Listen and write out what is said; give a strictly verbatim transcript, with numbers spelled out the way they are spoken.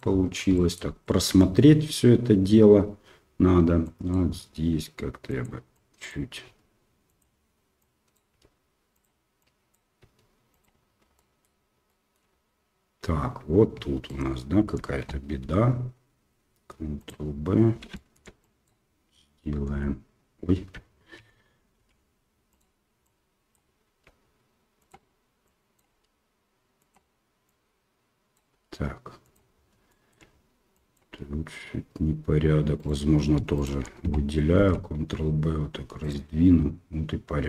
получилось. Так, просмотреть все это дело надо. Вот здесь как-то я бы чуть... Так, вот тут у нас, да, какая-то беда. Ctrl-B. Сделаем. Ой. Так. Тут что-то непорядок. Возможно, тоже выделяю. Ctrl-B вот так раздвину. Вот и порядок.